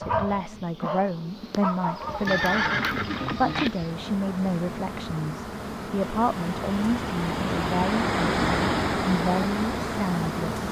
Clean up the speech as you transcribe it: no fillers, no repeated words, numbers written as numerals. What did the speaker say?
less like Rome than like Philadelphia, but today she made no reflections. The apartment only seemed to be very empty and very soundless.